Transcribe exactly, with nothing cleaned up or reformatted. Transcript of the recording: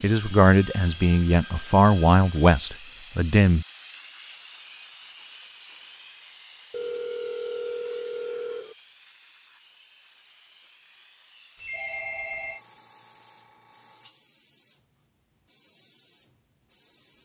It is regarded as being yet a far Wild West, a dim,